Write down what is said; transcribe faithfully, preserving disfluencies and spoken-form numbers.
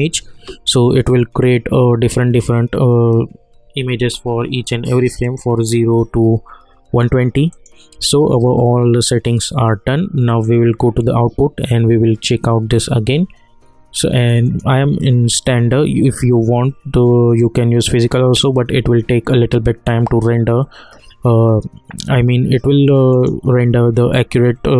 image, so it will create uh, different different uh, images for each and every frame for zero to one twenty. So our all the settings are done. Now we will go to the output and we will check out this again. So and I am in standard. If you want to, you can use physical also, but it will take a little bit time to render. uh, I mean it will uh, render the accurate uh,